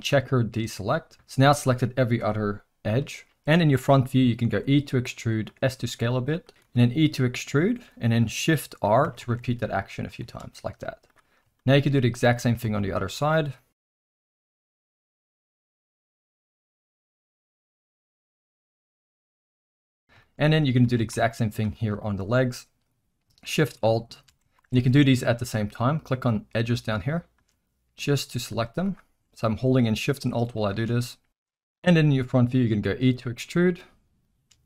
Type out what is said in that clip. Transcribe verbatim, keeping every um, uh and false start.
checker deselect. So now it's selected every other edge. And in your front view, you can go E to extrude, S to scale a bit, and then E to extrude, and then Shift R to repeat that action a few times, like that. Now you can do the exact same thing on the other side. And then you can do the exact same thing here on the legs. Shift Alt, and you can do these at the same time. Click on edges down here, just to select them. So I'm holding in Shift and Alt while I do this. And then in your front view, you can go E to extrude,